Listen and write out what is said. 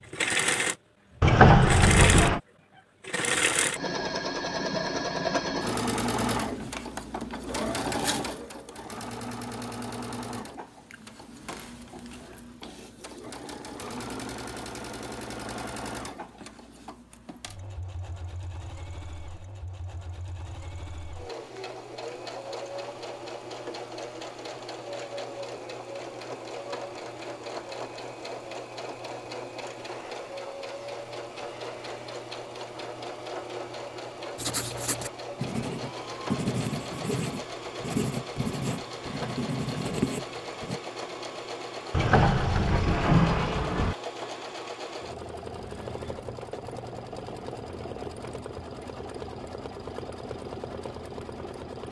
(no speech)